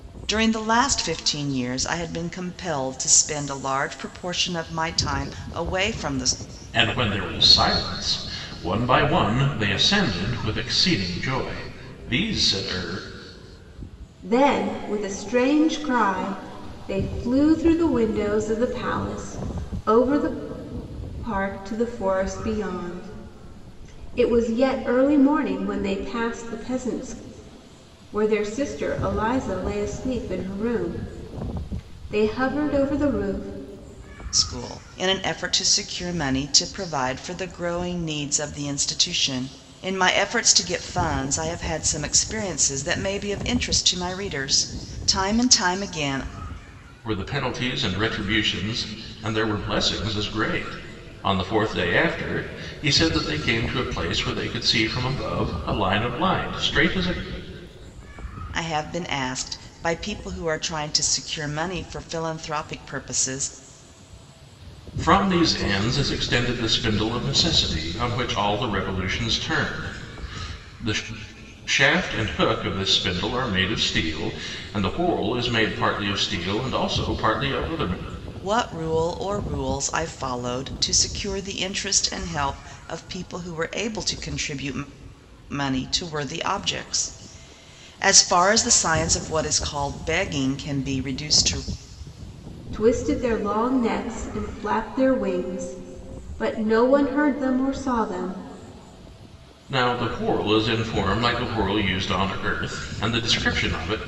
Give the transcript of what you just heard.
During the last 15 years I had been compelled to spend a large proportion of my time away from the... And when there was silence, one by one they ascended with exceeding joy. These said, Then, with a strange cry, they flew through the windows of the palace, over the park to the forest beyond. It was yet early morning when they passed the peasants, where their sister Eliza lay asleep in her room. They hovered over the roof school in an effort to secure money to provide for the growing needs of the institution. In my efforts to get funds, I have had some experiences that may be of interest to my readers. Time and time again were the penalties and retributions, and there were blessings as great. On the 4th day after, he said that they came to a place where they could see from above a line of light, straight as a... I have been asked by people who are trying to secure money for philanthropic purposes. From these ends is extended the spindle of necessity on which all the revolutions turn. The shaft and hook of this spindle are made of steel, and the whorl is made partly of steel and also partly of other. What rule or rules I followed to secure the interest and help of people who were able to contribute money to worthy objects. As far as the science of what is called begging can be reduced to... Twisted their long necks and flapped their wings, but no one heard them or saw them. Now the whorl is in form like the whorl used on earth, and the description of it